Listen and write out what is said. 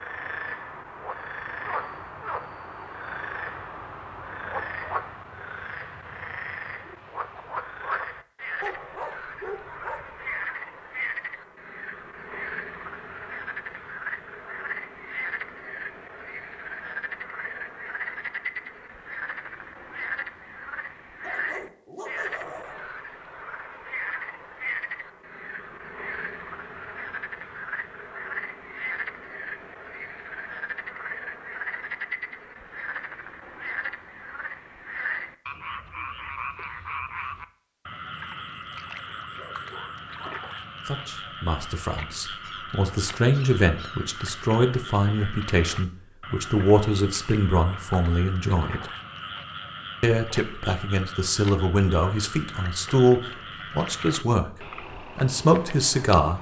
Such, Master Franz, was the strange event which destroyed the fine reputation which the waters of Spinbronn formerly enjoyed. Here, tipped back against the sill of a window, his feet on a stool, watched us work, and smoked his cigar